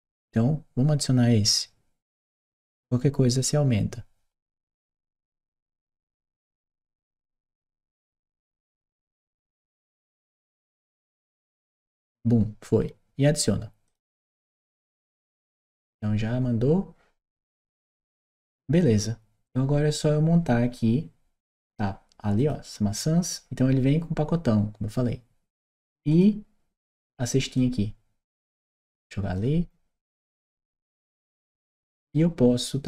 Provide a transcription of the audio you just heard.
Então, vamos adicionar esse. Qualquer coisa se aumenta. Bum, foi. E adiciona. Então já mandou. Beleza. Então agora é só eu montar aqui. Tá, ali ó, as maçãs. Então ele vem com um pacotão, como eu falei. E a cestinha aqui. Jogar ali. E eu posso